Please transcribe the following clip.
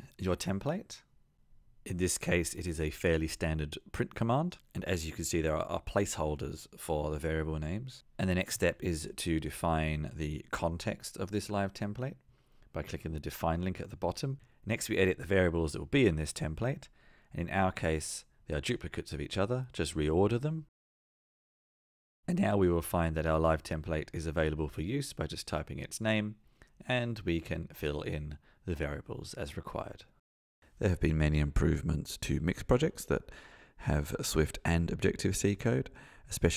your template. In this case, it is a fairly standard print command. And as you can see, there are placeholders for the variable names. And the next step is to define the context of this live template by clicking the define link at the bottom. Next, we edit the variables that will be in this template. And in our case, they are duplicates of each other. Just reorder them. And now we will find that our live template is available for use by just typing its name, and we can fill in the variables as required. There have been many improvements to Mix projects that have Swift and Objective-C code, especially